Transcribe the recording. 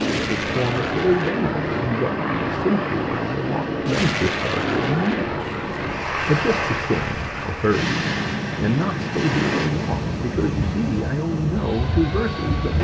But just to sing or hurry, and not stay here long, because you see, I only know 2 verses.